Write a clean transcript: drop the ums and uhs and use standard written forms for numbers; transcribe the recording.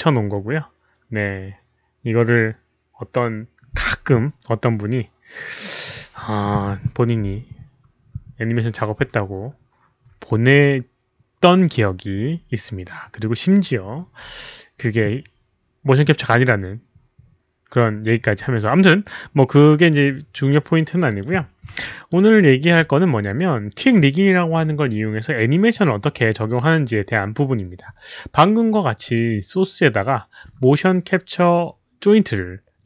붙여놓은 거고요. 네, 이거를 가끔 어떤 분이 본인이 애니메이션 작업했다고 보냈던 기억이 있습니다. 그리고 심지어 그게 모션 캡처가 아니라는 그런 얘기까지 하면서, 아무튼 뭐 그게 이제 중요 포인트는 아니고요. 오늘 얘기할 거는 뭐냐면 퀵 리깅이라고 하는 걸 이용해서 애니메이션을 어떻게 적용하는지에 대한 부분입니다. 방금과 같이 소스에다가 모션 캡처 조인트를